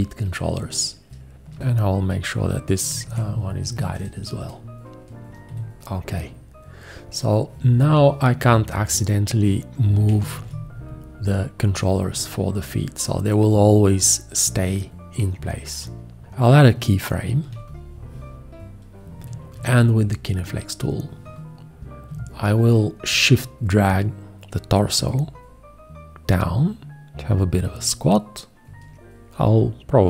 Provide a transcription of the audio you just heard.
controllers, and I will make sure that this one is guided as well. Okay, so now I can't accidentally move the controllers for the feet, so they will always stay in place. I'll add a keyframe, and with the Kineflex tool I will shift drag the torso down to have a bit of a squat. I'll probably